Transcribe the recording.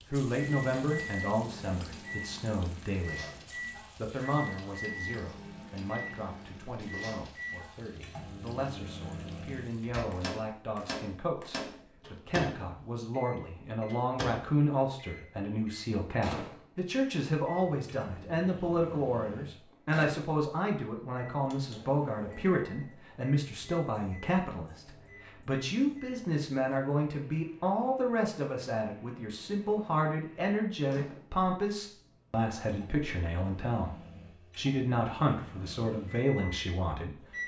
Through late November and all December, it snowed daily. The thermometer was at 0 and might drop to 20 below or 30. The lesser sort appeared in yellow and black dogskin coats, but Kennicott was lordly in a long raccoon ulster and a new seal cap. The churches have always done it, and the political orators, and I suppose I do it when I call Mrs. Bogart a Puritan and Mr. Stowbody a capitalist. But you businessmen are going to beat all the rest of us at it with your simple-hearted, energetic, pompous, glass-headed picture nail in town. She did not hunt for the sort of veiling she wanted.